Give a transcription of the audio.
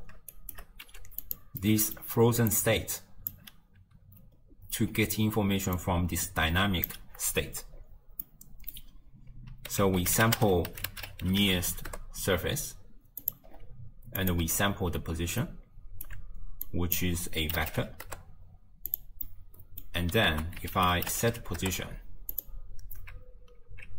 this frozen state to get information from this dynamic state. So we sample nearest surface and we sample the position, which is a vector. And then if I set position,